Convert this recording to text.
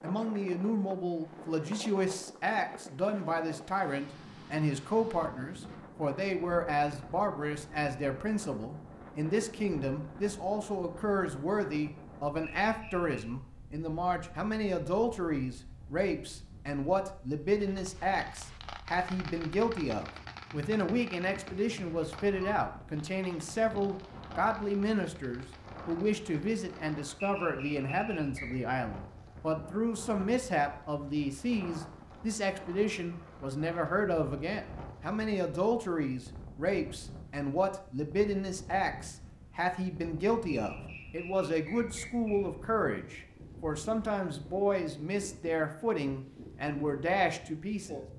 Among the innumerable flagitious acts done by this tyrant and his co-partners, for they were as barbarous as their principal, in this kingdom, this also occurs worthy of an aphorism in the march. How many adulteries, rapes, and what libidinous acts hath he been guilty of? Within a week an expedition was fitted out, containing several godly ministers who wished to visit and discover the inhabitants of the island. But through some mishap of the seas, this expedition was never heard of again. How many adulteries, rapes, and what libidinous acts hath he been guilty of? It was a good school of courage, for sometimes boys missed their footing and were dashed to pieces.